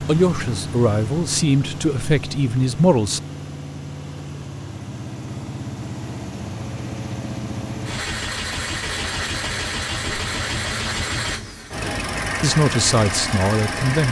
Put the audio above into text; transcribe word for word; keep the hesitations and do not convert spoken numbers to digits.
Alyosha's arrival seemed to affect even his morals. It's not a side snarl at convention.